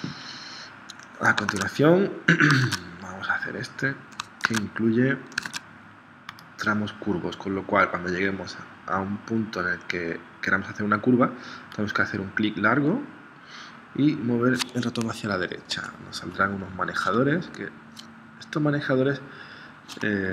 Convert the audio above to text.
A continuación vamos a hacer este, que incluye tramos curvos, con lo cual cuando lleguemos a un punto en el que queramos hacer una curva, tenemos que hacer un clic largo y mover el ratón hacia la derecha. Nos saldrán unos manejadores, que estos manejadores